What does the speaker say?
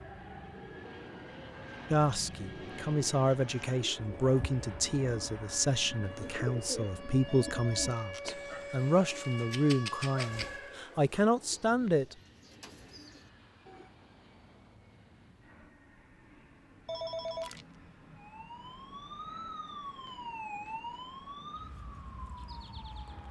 Garsky, Commissar of Education, broke into tears at the session of the Council of People's Commissars and rushed from the room crying, "I cannot stand it!"